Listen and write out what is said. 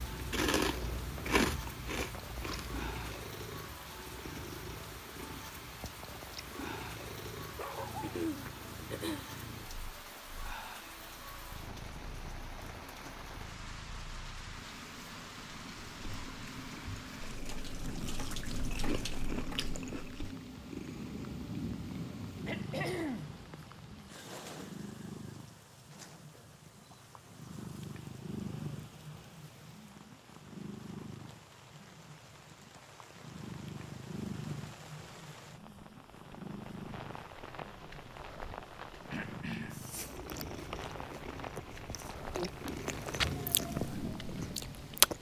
(no speech)